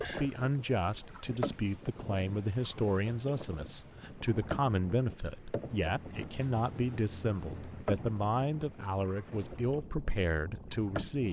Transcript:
be unjust to dispute the claim of the historian Zosimus to the common benefit, yet it cannot be dissembled that the mind of Alaric was ill prepared to receive